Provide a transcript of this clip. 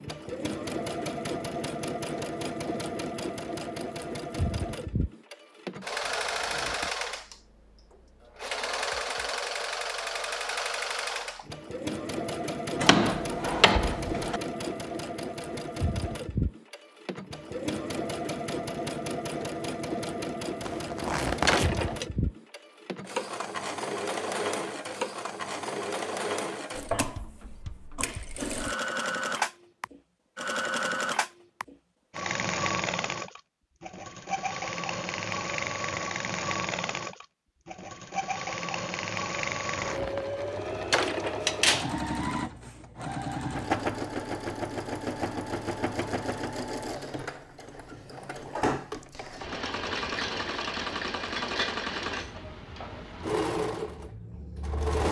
(no speech)